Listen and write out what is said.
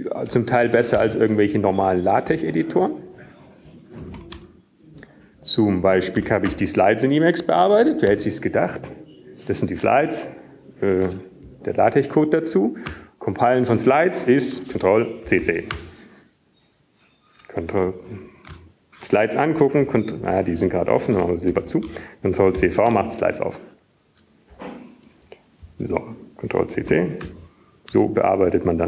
zum Teil besser als irgendwelche normalen LaTeX-Editoren. Zum Beispiel habe ich die Slides in Emacs bearbeitet. Wer hätte sich's gedacht? Das sind die Slides, der LaTeX-Code dazu. Compilen von Slides ist Ctrl-CC. Slides angucken, die sind gerade offen, dann machen wir sie lieber zu. Ctrl-CV macht Slides auf. So, Ctrl-CC. So bearbeitet man dann